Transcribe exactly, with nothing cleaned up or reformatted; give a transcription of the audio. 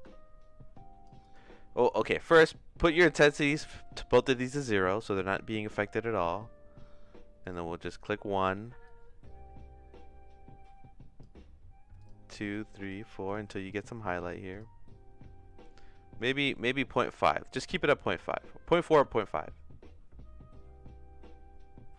Oh, okay. First, put your intensities to both of these to zero, so they're not being affected at all. And then we'll just click one, two, three, four until you get some highlight here. Maybe maybe zero point five. Just keep it at zero point five. zero point four or zero point five.